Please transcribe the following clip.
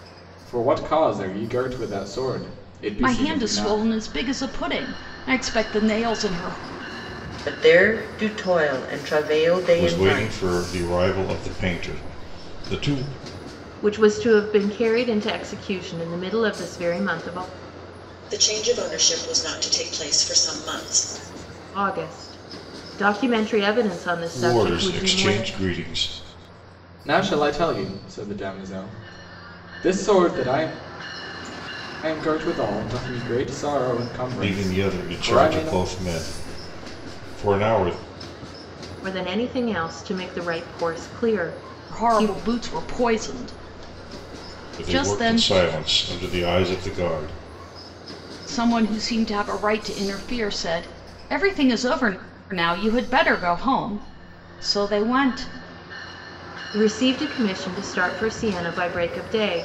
For what cause are ye girt with that sword? My hand is swollen as big as a pudding. I expect the nails in her. But there do toil and travail day and night. Was waiting for the arrival of the painter. The tomb, which was to have been carried into execution in the middle of this very month of August. The change of ownership was not to take place for some months. August. Documentary evidence on this subject would be exchanged greetings. Now shall I tell you, said the damoiselle. This sword that I am girt withal doth me great sorrow and cumbrance. Leaving the other in charge of both men. For an hour. More than anything else to make the right course clear. Horrible boots were poisoned. But they worked in silence under the eyes of the guard. Someone who seemed to have a right to interfere said, "Everything is over now, you had better go home." So they went. He received a commission to start for Siena by break of day.